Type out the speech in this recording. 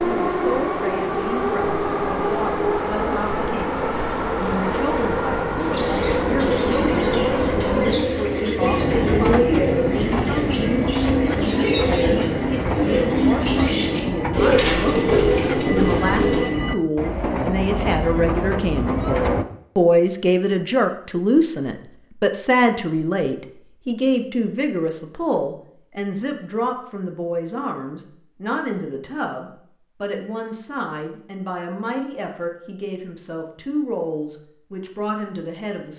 was so afraid of being drowned when the water suddenly overcame them. When the children got the spirit was moving away, quickly off to the body and the molasses cooled, and they had a regular candle pull. Boys gave it a jerk to loosen it, but sad to relate, he gave too vigorous a pull, and Zip dropped from the boy's arms, not into the tub, but at one side, and by a mighty effort he gave himself 2 rolls, which brought him to the head of the